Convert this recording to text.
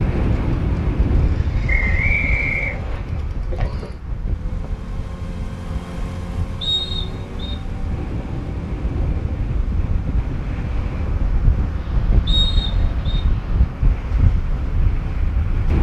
(no speech)